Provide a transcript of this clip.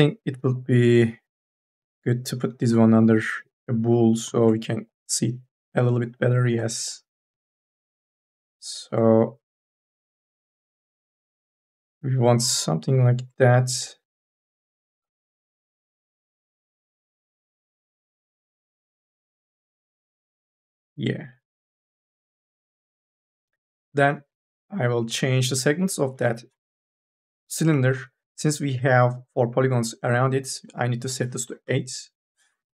think it would be good to put this one under a bool so we can see it a little bit better. Yes. So we want something like that. Yeah. Then I will change the segments of that cylinder. Since we have 4 polygons around it, I need to set this to 8.